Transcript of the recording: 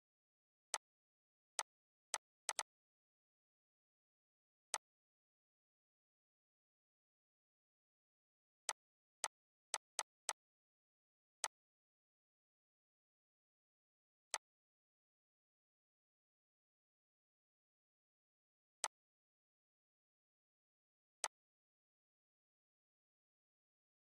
(no speech)